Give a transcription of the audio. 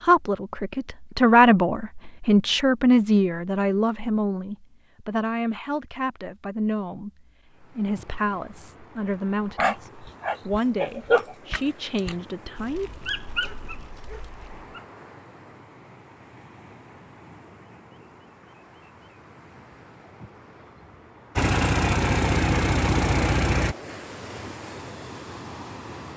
Hop, little cricket, to Ratibor, and chirp in his ear that I love him only, but that I am held captive by the gnome in his palace under the mountains. One day she changed a tiny